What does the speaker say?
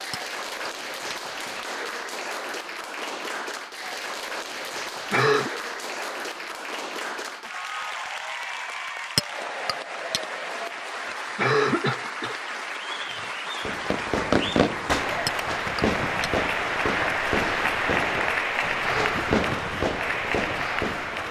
(no speech)